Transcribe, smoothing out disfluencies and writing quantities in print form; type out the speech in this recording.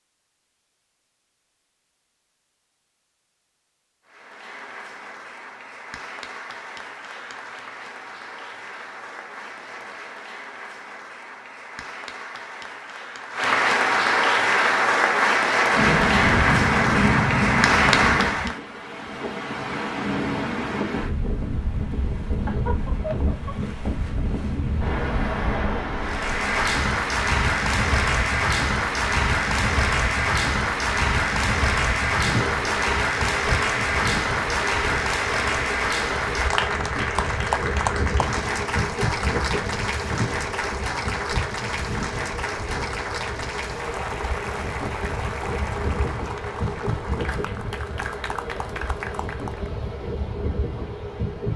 (no speech)